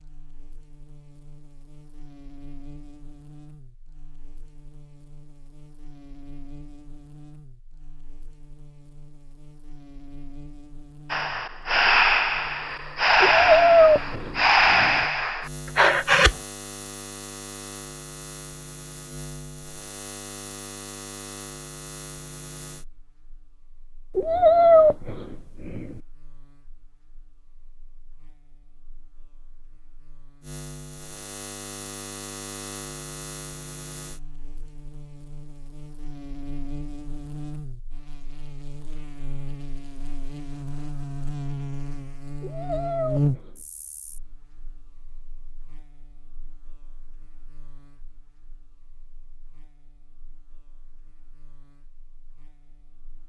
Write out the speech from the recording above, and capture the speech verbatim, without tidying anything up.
(no speech)